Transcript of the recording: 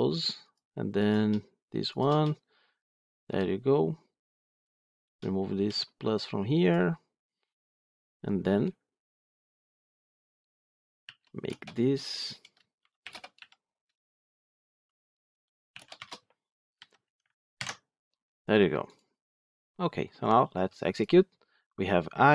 and then this one. There you go. Remove this plus from here, and then make this there you go. Okay, so now let's execute. We have